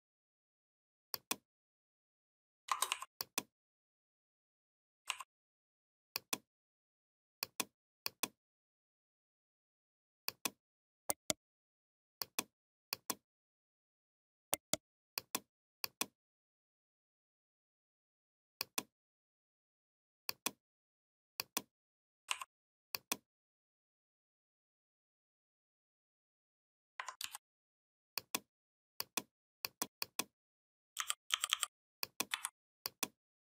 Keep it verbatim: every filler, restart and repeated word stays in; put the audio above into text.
(no speech)